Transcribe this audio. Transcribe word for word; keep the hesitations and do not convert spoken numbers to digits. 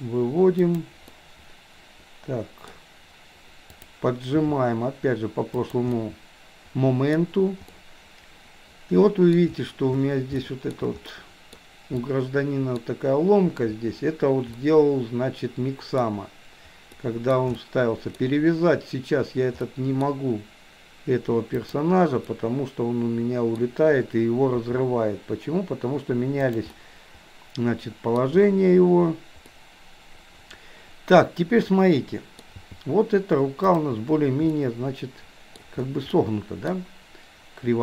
Выводим. Так. Поджимаем опять же по прошлому моменту. И вот вы видите, что у меня здесь вот это вот у гражданина вот такая ломка здесь. Это вот сделал, значит, Миксама, когда он вставился. Перевязать сейчас я этот не могу, этого персонажа, потому что он у меня улетает и его разрывает. Почему? Потому что менялись, значит, положение его. Так, теперь смотрите. Вот эта рука у нас более-менее, значит, как бы согнута, да?